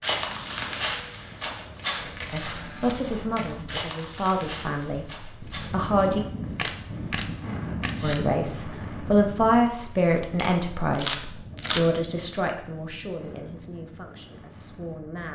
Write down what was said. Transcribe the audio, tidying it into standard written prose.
Not of his mother's, but of his father's family, a hardy race, full of fire, spirit, and enterprise. In order to strike the more surely in his new function as sworn man